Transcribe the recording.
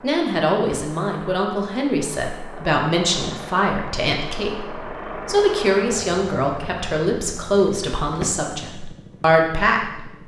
Nan had always in mind what Uncle Henry said about mentioning fire to Aunt Kate, so the curious young girl kept her lips closed upon the subject. "Hard Pat,"